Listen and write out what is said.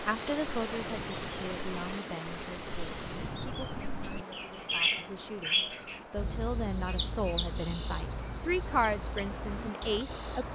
After the soldiers had disappeared beyond the bend towards the gates, people came running over the spot of the shooting, though till then not a soul had been in sight. 3 cards, for instance, an ace, a